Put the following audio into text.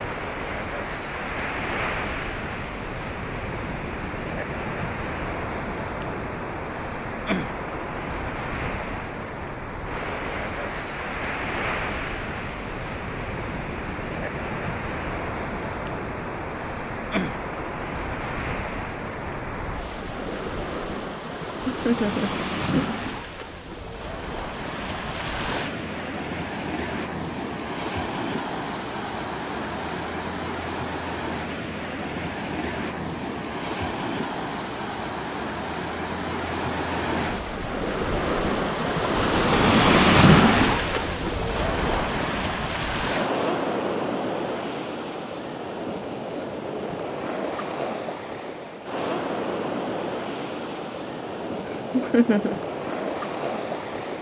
(no speech)